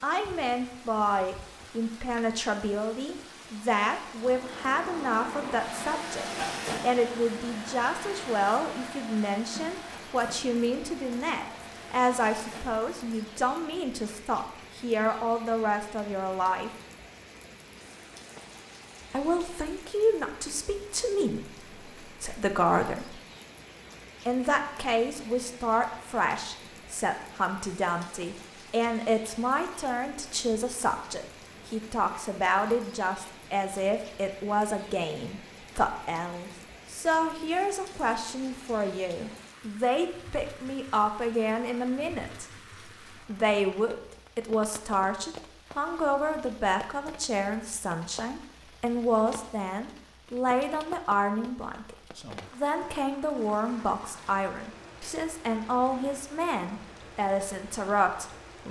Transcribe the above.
I meant by impenetrability that we've had enough of that subject, and it would be just as well if you'd mention what you mean to do next, as I suppose you don't mean to stop here all the rest of your life. I will thank you not to speak to me, said the gardener. In that case, we start fresh, said Humpty Dumpty, and it's my turn to choose a subject. He talks about it just as if it was a game, thought Alice. So here's a question for you. They'd pick me up again in a minute. They would. It was starched, hung over the back of a chair in the sunshine, and was then laid on the ironing blanket. Then came the warm box iron. Sis and all his men, Alice interrupted.